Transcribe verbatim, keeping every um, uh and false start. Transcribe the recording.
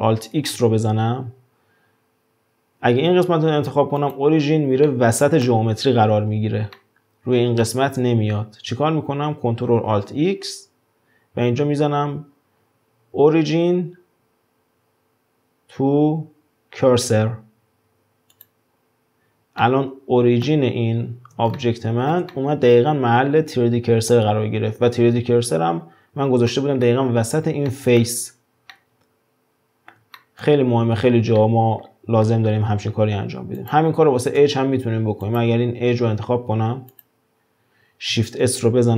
آلت ایکس رو بزنم، اگه این قسمت رو انتخاب کنم اوریجین میره وسط ژئومتری قرار میگیره، روی این قسمت نمیاد. چیکار میکنم؟ کنترل آلت ایکس و اینجا میزنم اوریجین تو کرسر. الان اوریجین این آبجکت من اومد دقیقا محل تری دی کرسر قرار گرفت و تری دی کرسر هم من گذاشته بودم دقیقا وسط این فیس. خیلی مهمه، خیلی جا ما لازم داریم همچین کاری انجام بدیم. همین کار رو واسه اج هم میتونیم بکنیم. اگر این اج رو انتخاب کنم، شیفت اس رو بزنم